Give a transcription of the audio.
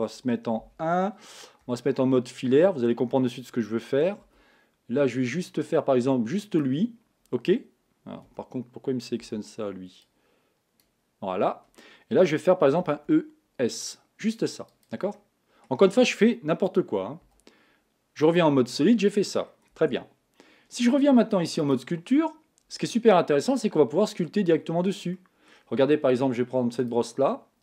On va se mettre en 1. On va se mettre en mode filaire. Vous allez comprendre de suite ce que je veux faire. Là, je vais juste faire, par exemple, juste lui. OK. Alors, par contre, pourquoi il me sélectionne ça, lui? Voilà. Et là, je vais faire, par exemple, un ES. Juste ça. D'accord? Encore une fois, je fais n'importe quoi. Hein. Je reviens en mode solide, j'ai fait ça. Très bien. Si je reviens maintenant ici en mode sculpture, ce qui est super intéressant, c'est qu'on va pouvoir sculpter directement dessus. Regardez, par exemple, je vais prendre cette brosse-là.